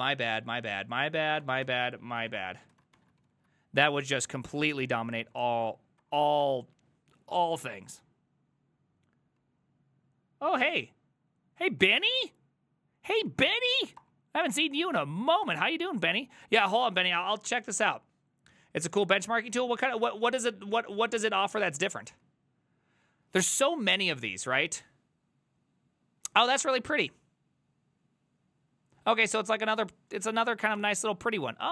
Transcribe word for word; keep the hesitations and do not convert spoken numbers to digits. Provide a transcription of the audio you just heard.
My bad, my bad, my bad, my bad, my bad. That would just completely dominate all, all, all things. Oh, hey. Hey, Benny? Hey, Benny? I haven't seen you in a moment. How you doing, Benny? Yeah, hold on, Benny. I'll, I'll check this out. It's a cool benchmarking tool. What kind of what what does it what what does it offer that's different? There's so many of these, right? Oh, that's really pretty. Okay, so it's like another it's another kind of nice little pretty one. Oh.